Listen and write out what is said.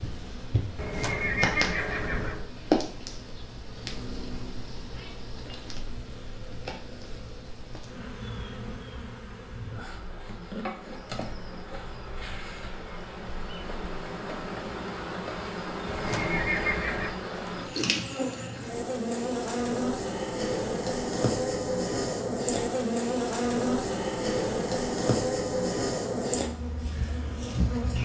(no speech)